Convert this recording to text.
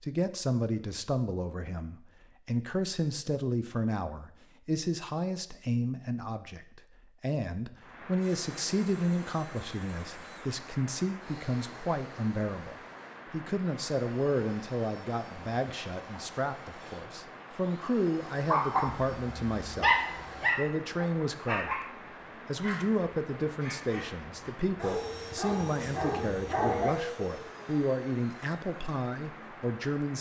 To get somebody to stumble over him and curse him steadily for an hour is his highest aim and object, and when he has succeeded in accomplishing this, his conceit becomes quite unbearable. He couldn't have said a word until I'd got the bag shut and strapped, of course. From crew, I had the compartment to myself, where the train was crowded. As we drew up at the different stations, the people, seeing my empty carriage, would rush for it. We are eating apple pie or German